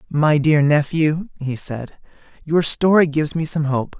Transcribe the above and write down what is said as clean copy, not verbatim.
"My dear nephew," he said, "your story gives me some hope.